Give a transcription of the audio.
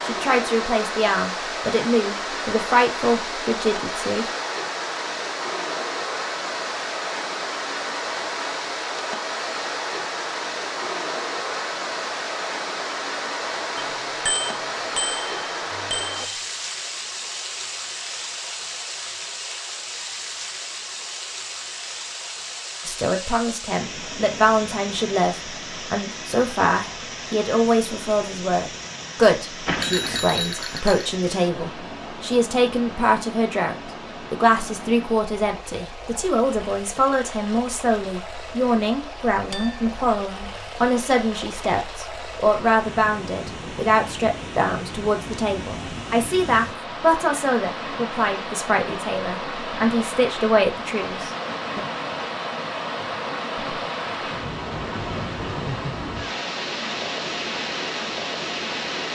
She tried to replace the arm, but it moved with a frightful rigidity. Had promised him that Valentine should live, and so far he had always fulfilled his word. "Good," she exclaimed, approaching the table. "She has taken part of her draught. The glass is 3/4 empty." The 2 older boys followed him more slowly, yawning, growling, and quarrelling. On a sudden she stepped, or rather bounded, with outstretched arms towards the table. "I see that, but I'll sew them," replied the sprightly tailor, and he stitched away at the trews.